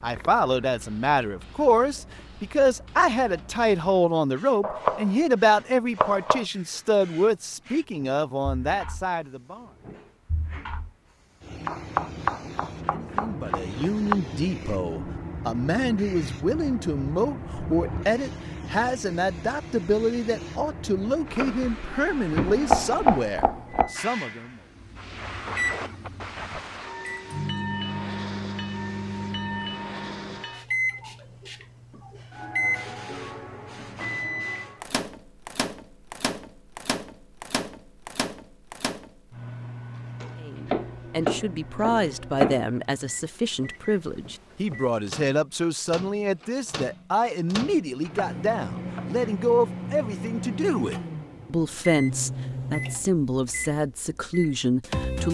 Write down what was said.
I followed as a matter of course, because I had a tight hold on the rope and hit about every partition stud worth speaking of on that side of the barn. Anything but a Union Depot. A man who is willing to moat or edit has an adaptability that ought to locate him permanently somewhere. Some of them. And should be prized by them as a sufficient privilege. He brought his head up so suddenly at this that I immediately got down, letting go of everything to do with. Fence, that symbol of sad seclusion, to